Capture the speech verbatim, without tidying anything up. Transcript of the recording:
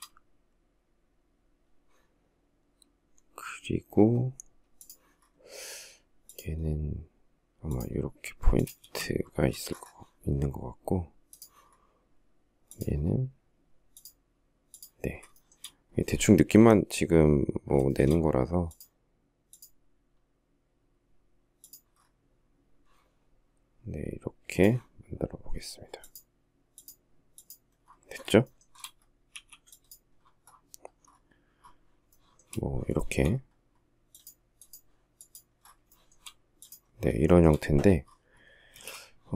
그리고 얘는 아마 이렇게 포인트가 있을 거, 있는 것 같고, 얘는 네, 대충 느낌만 지금 뭐 내는 거라서 네, 이렇게 만들어 보겠습니다. 됐죠? 뭐 이렇게 네, 이런 형태인데